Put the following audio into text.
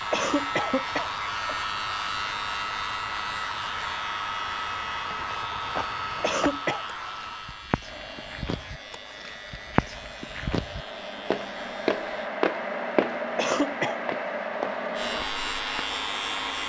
(no speech)